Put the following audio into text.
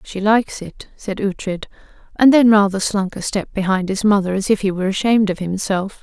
"She likes it," said Uhtred, and then rather slunk a step behind his mother as if he were ashamed of himself.